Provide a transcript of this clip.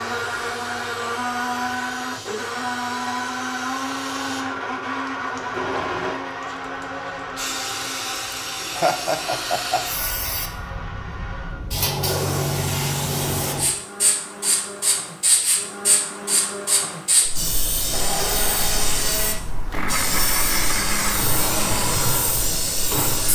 (no speech)